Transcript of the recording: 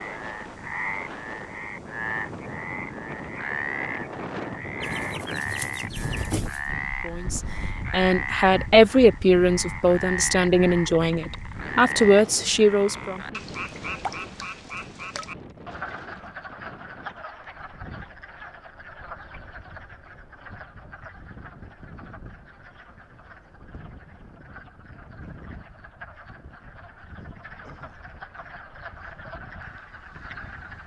points and had every appearance of both understanding and enjoying it. Afterwards, she rose promptly.